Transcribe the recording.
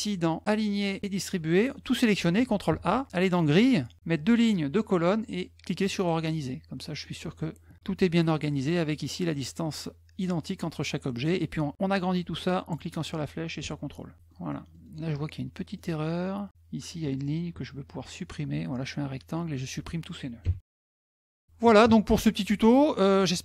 ici dans Aligner et distribuer, tout sélectionner, CTRL A, aller dans Grille, mettre 2 lignes, 2 colonnes et cliquer sur Organiser. Comme ça, je suis sûr que tout est bien organisé avec ici la distance identique entre chaque objet. Et puis on agrandit tout ça en cliquant sur la flèche et sur CTRL. Voilà. Là, je vois qu'il y a une petite erreur. Ici, il y a une ligne que je vais pouvoir supprimer. Voilà, je fais un rectangle et je supprime tous ces nœuds. Voilà donc pour ce petit tuto. J'espère